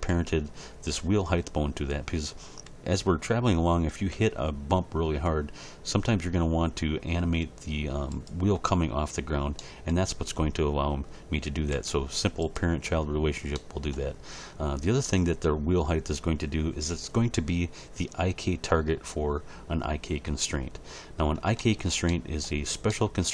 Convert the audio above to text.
parented this wheel height bone to that, because as we're traveling along, if you hit a bump really hard, sometimes you're going to want to animate the wheel coming off the ground, and that's what's going to allow me to do that. So simple parent-child relationship will do that. The other thing that their wheel height is going to do is it's going to be the IK target for an IK constraint. Now, an IK constraint is a special constraint